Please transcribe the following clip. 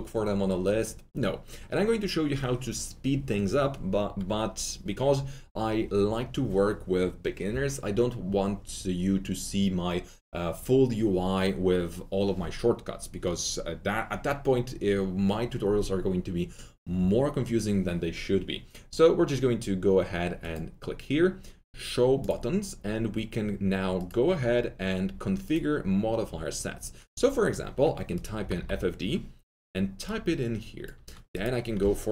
for them on a list. No. And I'm going to show you how to speed things up, but because I like to work with beginners, I don't want you to see my full UI with all of my shortcuts, because at that point my tutorials are going to be more confusing than they should be. So we're just going to go ahead and click here, show buttons, and we can now go ahead and configure modifier sets. So for example, I can type in FFD and type it in here. Then I can go for